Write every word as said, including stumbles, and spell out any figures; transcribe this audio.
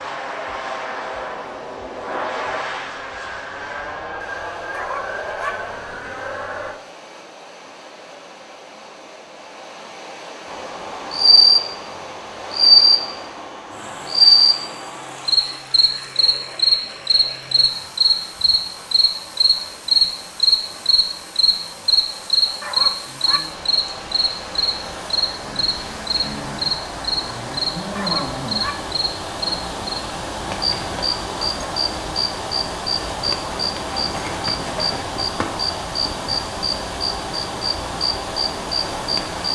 (no speech)